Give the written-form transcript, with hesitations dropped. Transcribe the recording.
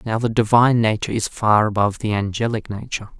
Now the divine nature is far above the angelic nature.